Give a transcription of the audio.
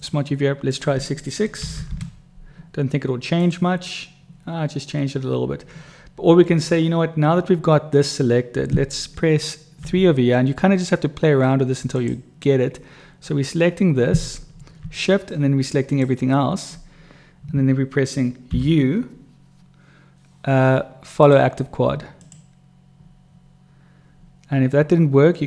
smudgy VRP. Let's try 66. Don't think it'll change much. Just changed it a little bit. Or we can say, you know what, now that we've got this selected, let's press 3 over here, and you kind of just have to play around with this until you get it. So we're selecting this, Shift, and then we're selecting everything else. And then we're pressing U, follow active quad. And if that didn't work,